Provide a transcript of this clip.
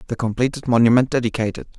The completed monument dedicated